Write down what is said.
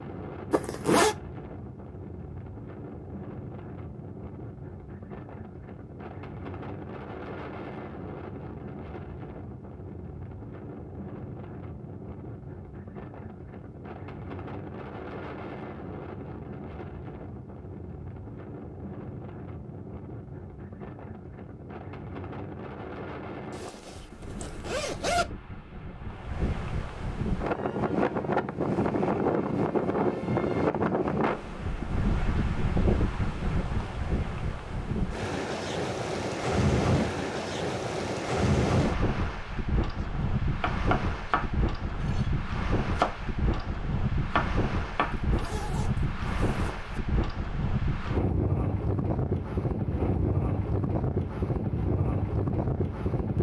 (no speech)